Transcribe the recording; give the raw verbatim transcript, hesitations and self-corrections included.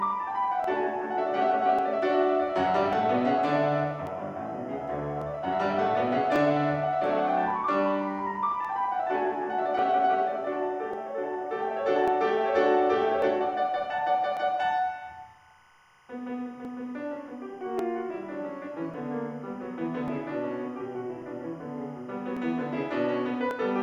(no speech)